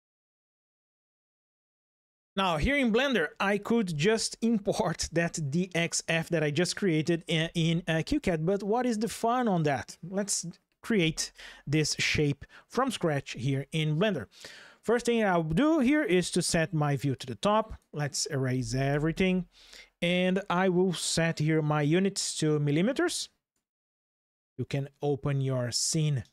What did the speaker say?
Now here in Blender, I could just import that DXF that I just created in QCAD, but what is the fun on that? Let's create this shape from scratch here in Blender. First thing I'll do here is to set my view to the top. Let's erase everything. And I will set here my units to millimeters. You can open your scene